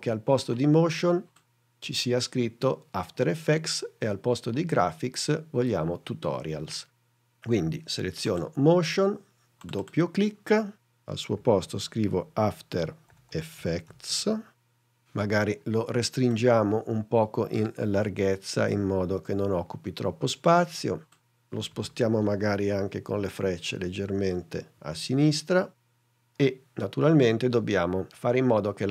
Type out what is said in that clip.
che al posto di Motion ci sia scritto After Effects e al posto di Graphics vogliamo Tutorials. Quindi seleziono Motion, doppio clic, al suo posto scrivo After Effects, magari lo restringiamo un poco in larghezza in modo che non occupi troppo spazio, lo spostiamo magari anche con le frecce leggermente a sinistra e naturalmente dobbiamo fare in modo che